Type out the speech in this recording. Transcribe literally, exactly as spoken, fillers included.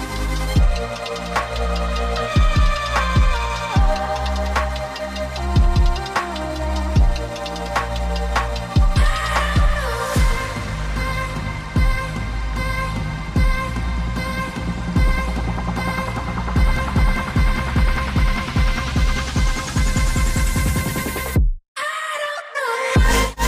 (no speech)